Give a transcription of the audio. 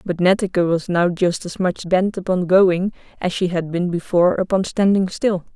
but Netteke was now just as much bent upon going as she had been before upon standing still.